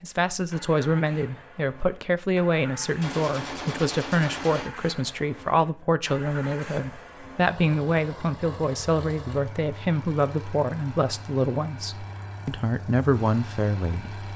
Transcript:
As fast as the toys were mended, they were put carefully away in a certain drawer, which was to furnish forth a Christmas tree for all the poor children of the neighborhood, that being the way the Plumfield boys celebrated the birthday of Him who loved the poor and blessed the little ones. Sweetheart never won fair lady.